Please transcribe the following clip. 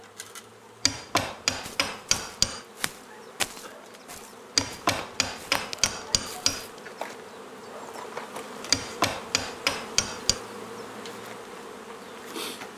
(no speech)